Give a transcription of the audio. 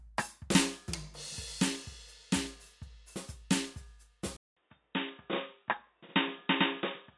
(no speech)